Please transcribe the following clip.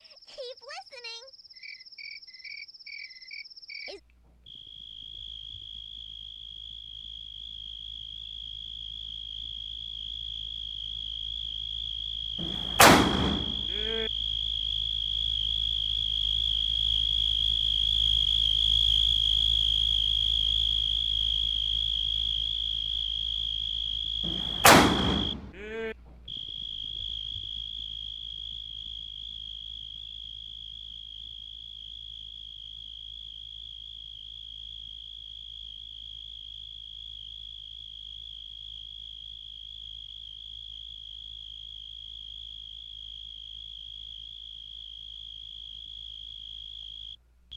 Keep listening.